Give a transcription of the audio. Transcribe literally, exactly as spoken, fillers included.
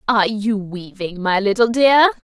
Are you weaving, my little dear?